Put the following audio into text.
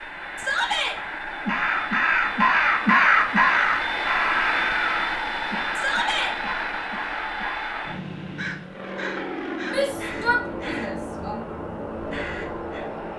(no speech)